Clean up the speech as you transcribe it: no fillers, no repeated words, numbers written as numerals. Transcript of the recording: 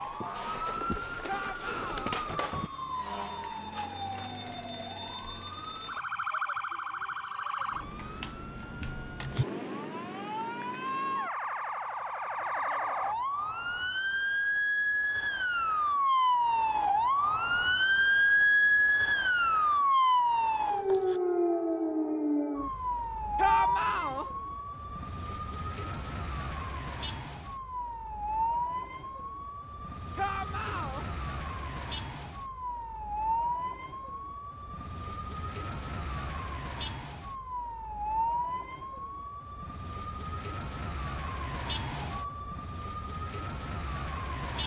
(no speech)